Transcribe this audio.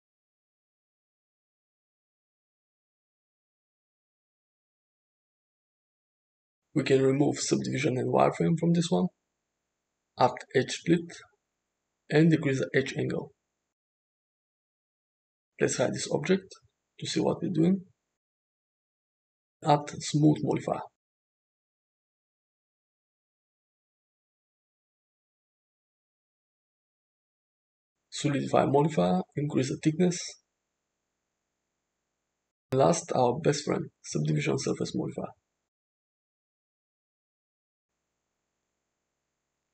We can remove subdivision and wireframe from this one, add edge split, and decrease the edge angle. Let's hide this object to see what we're doing. Add smooth modifier. Solidify modifier, increase the thickness. Last, our best friend, subdivision surface modifier.